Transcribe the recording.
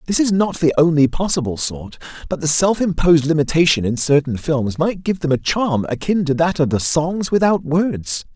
This is not the only possible sort, but the self-imposed limitation in certain films might give them a charm akin to that of the songs without words.